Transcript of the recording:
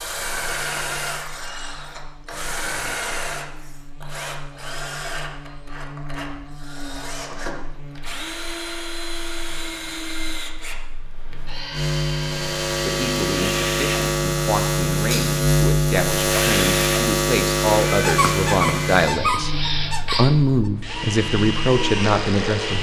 Unmoved, as if the reproach had not been addressed to him.